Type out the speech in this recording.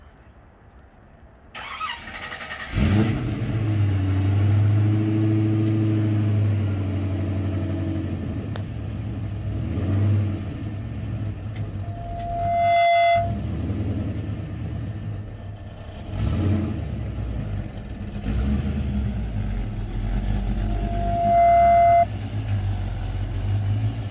(no speech)